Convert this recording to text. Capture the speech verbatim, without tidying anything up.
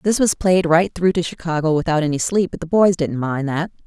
This was played right through to Chicago without any sleep, but the boys didn't mind that.